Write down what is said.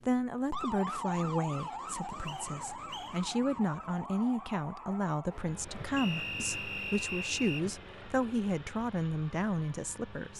"Then let the bird fly away," said the princess, and she would not on any account allow the prince to come, which were shoes, though he had trodden them down into slippers.